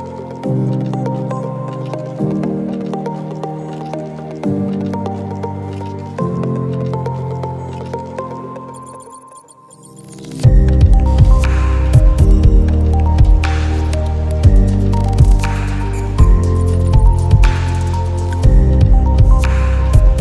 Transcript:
(no speech)